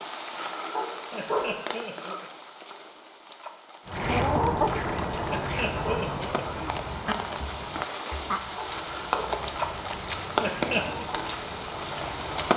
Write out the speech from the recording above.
(no speech)